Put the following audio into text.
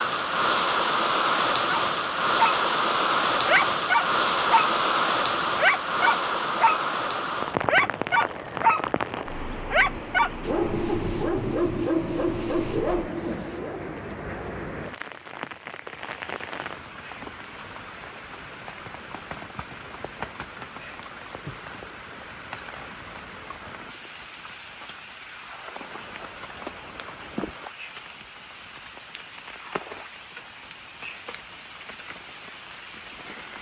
(no speech)